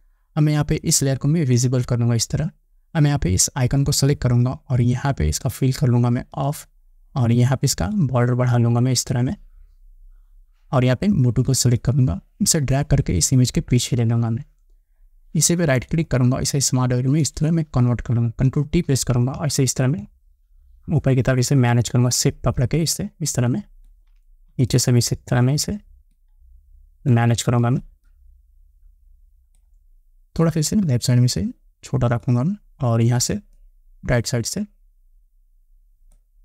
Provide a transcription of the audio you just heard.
अब मैं यहाँ पे इस लेयर को मैं विजिबल कर लूँगा इस तरह। अब मैं यहाँ पे इस आइकन को सेलेक्ट करूँगा और यहाँ पे इसका फिल कर लूँगा मैं ऑफ, और यहाँ पे इसका बॉर्डर बढ़ा लूँगा मैं इस तरह में, और यहाँ पे मोटू को सेलेक्ट करूँगा, इसे ड्रैग करके इस इमेज के पीछे ले लूँगा मैं। इसे पे राइट क्लिक करूँगा, इसे स्मार्ट ऑब्जेक्ट में इस तरह मैं कन्वर्ट कर लूँगा, Ctrl+T प्रेस करूँगा और इसे इस तरह में ऊपर की तरफ इसे मैनेज करूँगा, शिफ्ट पकड़ के इसे इस तरह में नीचे से भी इस तरह में इसे मैनेज करूँगा मैं। थोड़ा फिर से लेफ्ट साइड में से छोटा रखूँगा मैं और यहाँ से राइट साइड से